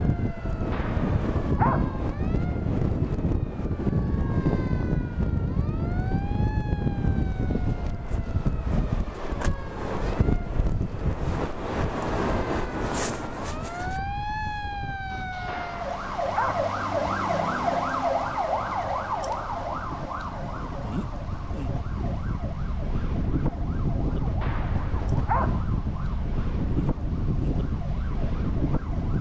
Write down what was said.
(no speech)